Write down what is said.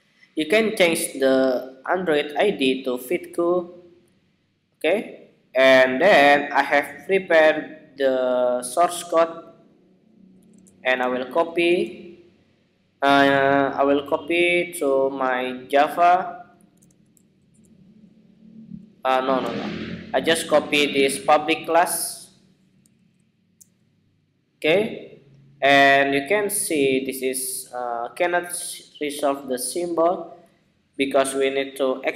You can change the Android ID to Fitku. Okay, and then I have prepared the source code, and I will copy to my Java. No, I just copy this public class. Okay, and you can see this is cannot resolve the symbol because we need to